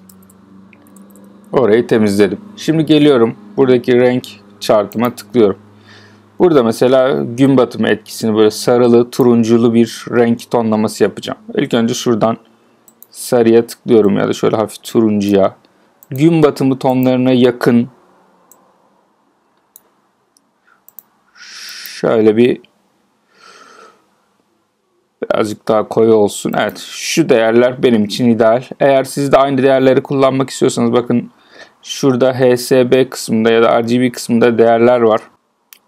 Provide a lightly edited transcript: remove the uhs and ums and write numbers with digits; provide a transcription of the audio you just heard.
Orayı temizledim. Şimdi geliyorum. Buradaki renk chart'ıma tıklıyorum. Burada mesela gün batımı etkisini böyle sarılı, turunculu bir renk tonlaması yapacağım. İlk önce şuradan sarıya tıklıyorum ya da şöyle hafif turuncuya. Gün batımı tonlarına yakın şöyle bir birazcık daha koyu olsun. Evet, şu değerler benim için ideal. Eğer siz de aynı değerleri kullanmak istiyorsanız bakın şurada HSB kısmında ya da RGB kısmında değerler var.